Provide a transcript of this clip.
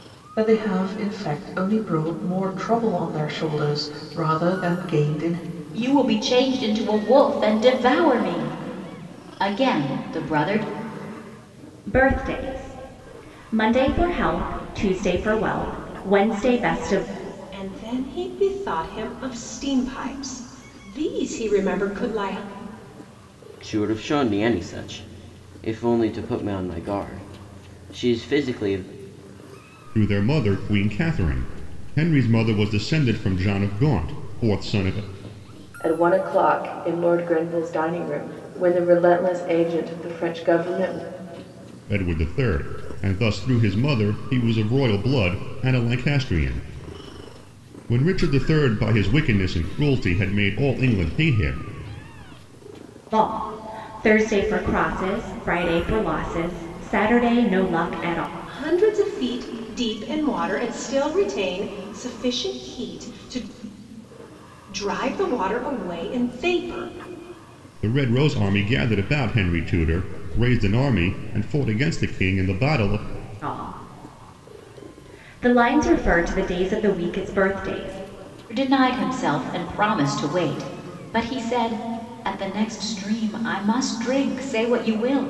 that they have in fact only brought more trouble on their shoulders rather than gained in. You will be changed into a wolf and devour me. Again, the brother. Birthdays. Monday for health, Tuesday for wealth, Wednesday best of. And then he bethought him of steam pipes. These, he remembered, could lie. She would have shown me any such, if only to put me on my guard. She is physically... Through their mother, Queen Catherine. Henry's mother was descended from John of Gaunt, 4th son of... At 1 o'clock, in Lord Grenville's dining room, when the relentless agent of the French government... Edward III, and thus through his mother, he was of royal blood and a Lancastrian. When Richard III, by his wickedness and cruelty, had made all England hate him. Law. Thursday for crosses, Friday for losses, Saturday no luck at all. Hundreds of feet deep in water and still retain sufficient heat to drive the water away in vapor. The Red Rose Army gathered about Henry Tudor, raised an army, and fought against the king in the Battle of... The lines refer to the days of the week as birthdays. He denied himself and promised to wait, but he said, "At the next stream I must drink, say what you will."